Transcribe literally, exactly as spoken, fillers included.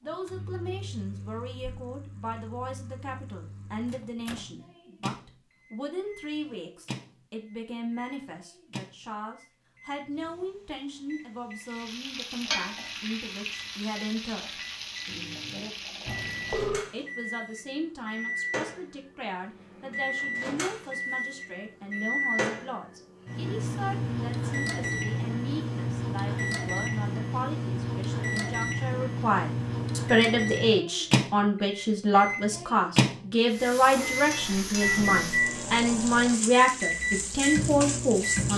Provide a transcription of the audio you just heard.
Those acclamations were re-echoed by the voice of the capital and of the nation, but within three weeks it became manifest that Charles had no intention of observing the compact into which he had entered. It was at the same time expressly declared that there should be no first magistrate and no House of Lords. It is certain that simplicity and meekness, like were not the qualities which the conjuncture required. The spirit of the age on which his lot was cast gave the right direction to his mind, and his mind reacted with tenfold force on